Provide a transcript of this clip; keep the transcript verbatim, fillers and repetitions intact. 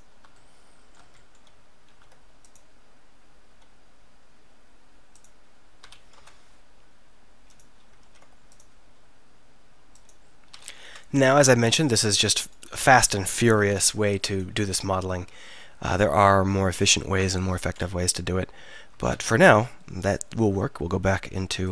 Now, as I mentioned, this is just a fast and furious way to do this modeling. Uh, there are more efficient ways and more effective ways to do it, but for now, that will work. We'll go back into